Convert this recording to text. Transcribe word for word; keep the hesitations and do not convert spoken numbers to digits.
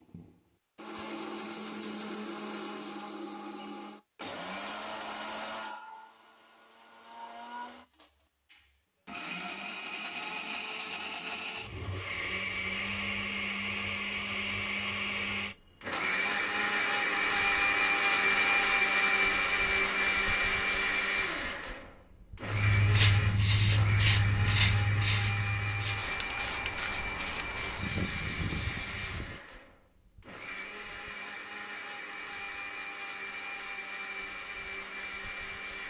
(no speech)